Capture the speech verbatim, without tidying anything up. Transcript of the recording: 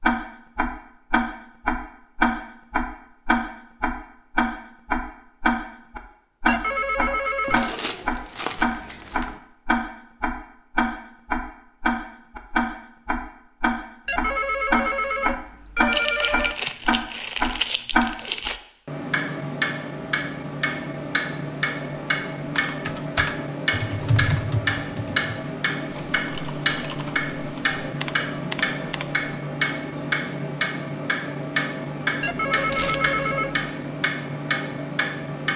(no speech)